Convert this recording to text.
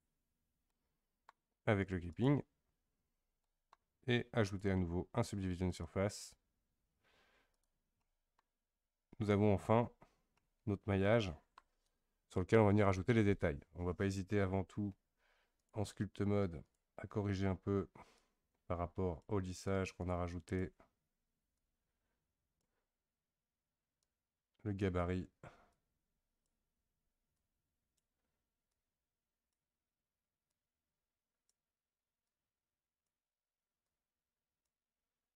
avec le clipping et ajouter à nouveau un subdivision surface. Nous avons enfin notre maillage sur lequel on va venir ajouter les détails. On ne va pas hésiter avant tout en sculpt mode à corriger un peu par rapport au lissage qu'on a rajouté, le gabarit.